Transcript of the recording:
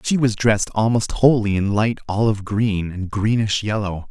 She was dressed almost wholly in light olive green and greenish yellow.